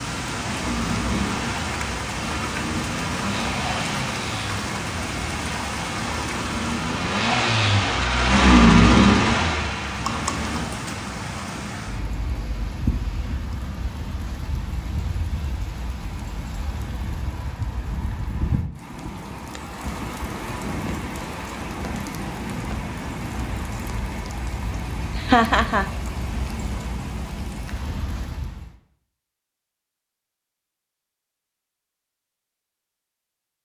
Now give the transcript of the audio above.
Hahaha.